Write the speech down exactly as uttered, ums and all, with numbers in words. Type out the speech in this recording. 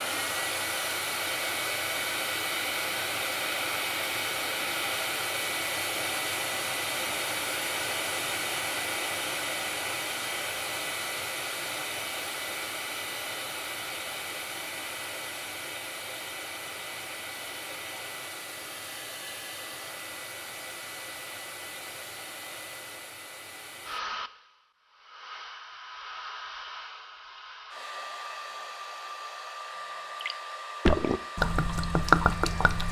(no speech)